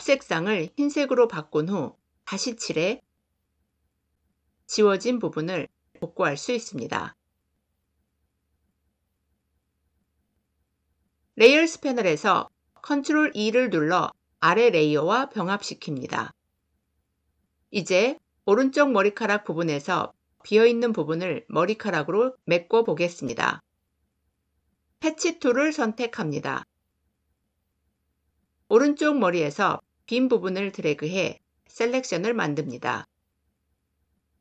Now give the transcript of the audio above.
색상을 흰색으로 바꾼 후 다시 칠해 지워진 부분을 복구할 수 있습니다. 레이어스 패널에서 Ctrl E를 눌러 아래 레이어와 병합시킵니다. 이제 오른쪽 머리카락 부분에서 비어있는 부분을 머리카락으로 메꿔 보겠습니다. 패치 툴을 선택합니다. 오른쪽 머리에서 빈 부분을 드래그해 셀렉션을 만듭니다.